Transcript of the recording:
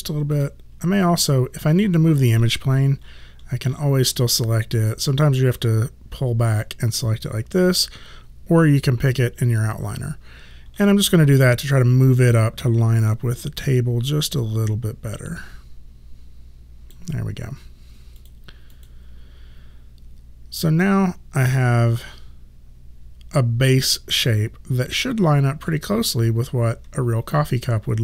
a little bit. I may also, if I need to move the image plane, I can always still select it. Sometimes you have to pull back and select it like this, or you can pick it in your outliner. And I'm just going to do that to try to move it up to line up with the table just a little bit better. There we go. So now I have a base shape that should line up pretty closely with what a real coffee cup would